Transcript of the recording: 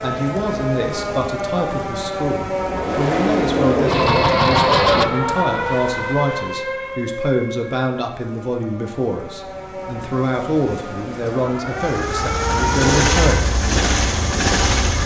And he wasn't this, but a type of the school. For we may as well designate in this chapter an entire class of writers whose poems are bound up in the volume before us, and throughout all of whom there runs a very perceptible general tone.